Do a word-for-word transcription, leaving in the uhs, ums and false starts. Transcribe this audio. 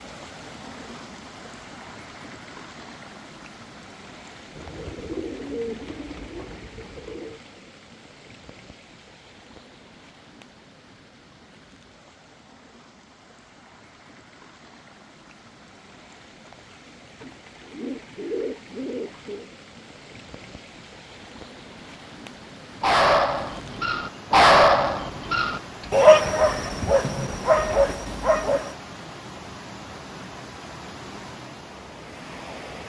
(no speech)